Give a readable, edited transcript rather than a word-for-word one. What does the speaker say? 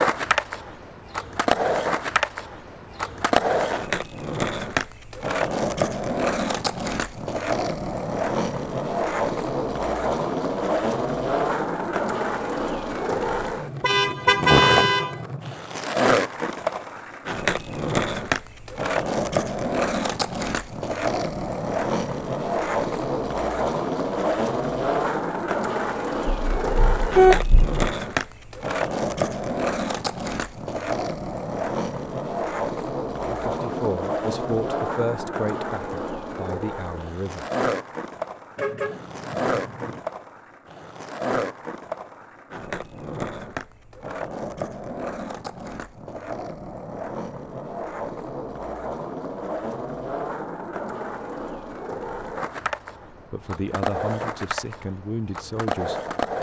was fought the first great battle by the Aare River. But for the other hundreds of sick and wounded soldiers,